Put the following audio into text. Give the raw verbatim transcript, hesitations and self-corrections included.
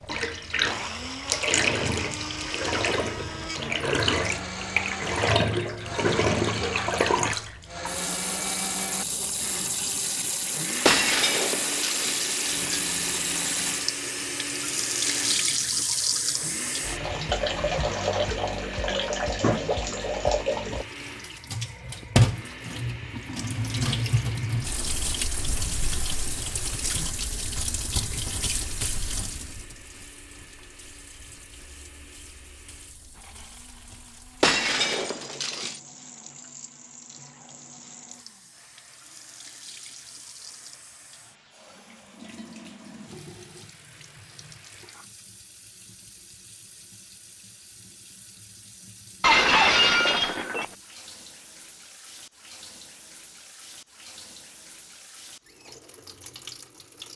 (no speech)